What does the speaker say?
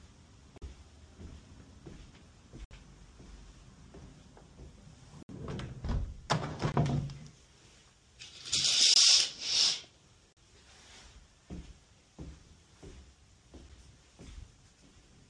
(no speech)